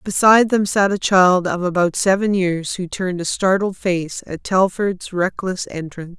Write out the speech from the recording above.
Beside them sat a child of about 7 years who turned a startled face at Telford's reckless entrance.